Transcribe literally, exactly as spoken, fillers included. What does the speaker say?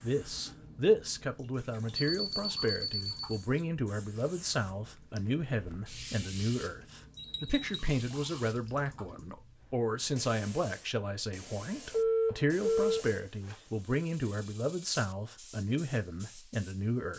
This, this, coupled with our material prosperity, will bring into our beloved South a new heaven and a new earth. The picture painted was a rather black one, or, since I am black, shall I say white? Material prosperity will bring into our beloved South a new heaven and a new earth.